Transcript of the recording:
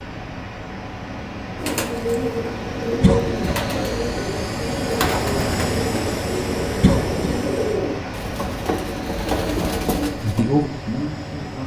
Nanti